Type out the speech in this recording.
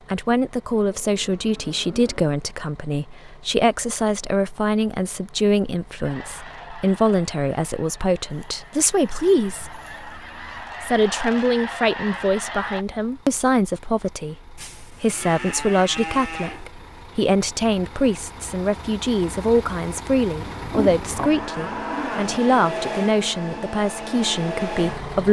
And when at the call of social duty she did go into company, she exercised a refining and subduing influence, involuntary as it was potent. "This way, please," said a trembling, frightened voice behind him. No signs of poverty. His servants were largely Catholic. He entertained priests and refugees of all kinds freely, although discreetly, and he laughed at the notion that the persecution could be of